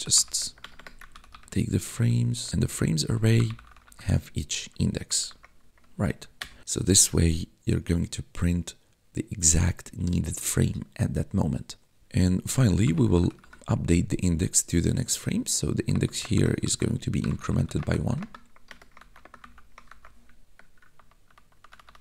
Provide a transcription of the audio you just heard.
just take the frames, and the frames array have each index, right? So this way you're going to print the exact needed frame at that moment. And finally, we will update the index to the next frame. So the index here is going to be incremented by 1.